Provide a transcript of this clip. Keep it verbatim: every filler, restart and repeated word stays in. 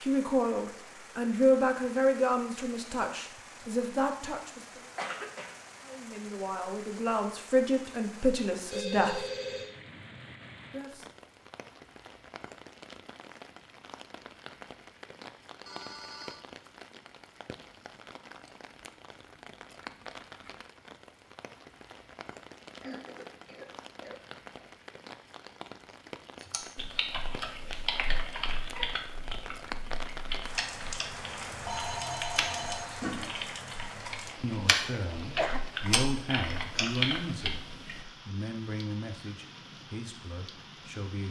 She recoiled, and drew back her very garments from his touch, as if that touch was holding him the while with a glance frigid and pitiless as death. Yes. No, sir. The old hag grew uneasy, remembering the message, his blood shall be